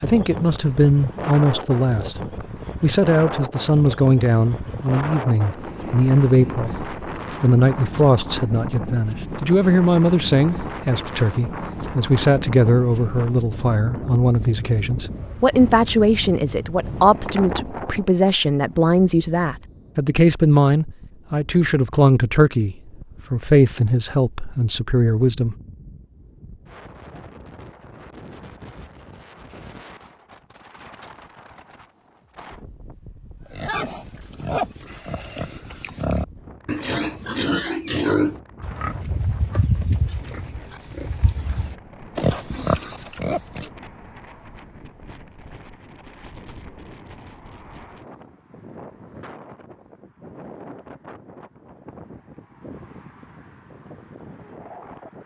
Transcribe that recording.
I think it must have been almost the last. We set out as the sun was going down on an evening in the end of April, when the nightly frosts had not yet vanished. "Did you ever hear my mother sing?" asked Turkey, as we sat together over her little fire on one of these occasions. What infatuation is it? What obstinate prepossession that blinds you to that? Had the case been mine, I too should have clung to Turkey for faith in his help and superior wisdom.